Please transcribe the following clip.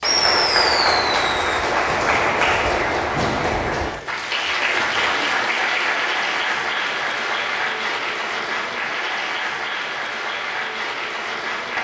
(no speech)